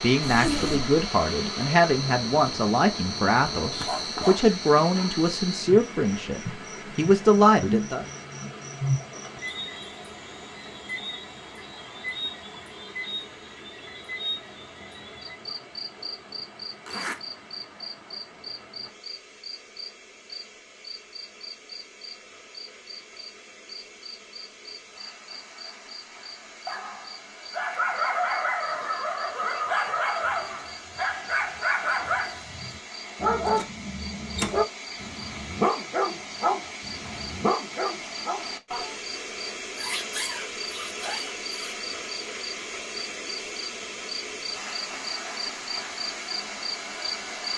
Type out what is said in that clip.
being naturally good-hearted and having had once a liking for Athos, which had grown into a sincere friendship. He was delighted at that.